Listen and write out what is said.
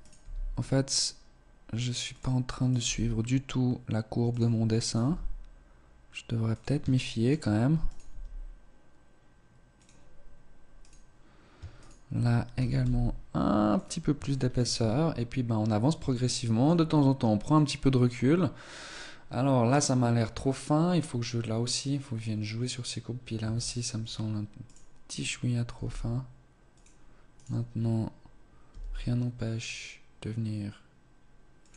En fait, je ne suis pas en train de suivre du tout la courbe de mon dessin. Je devrais peut-être m'y fier quand même. Là également un petit peu plus d'épaisseur. Et puis on avance progressivement. De temps en temps on prend un petit peu de recul. Alors là ça m'a l'air trop fin. Il faut que là aussi, il faut que je vienne jouer sur ces courbes. Puis là aussi ça me semble un petit chouïa trop fin. Maintenant rien n'empêche de venir